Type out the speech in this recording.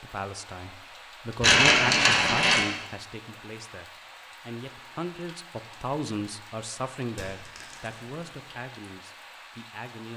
to Palestine because no actual fighting has taken place there, and yet hundreds of thousands are suffering there. That worst of agonies, the agony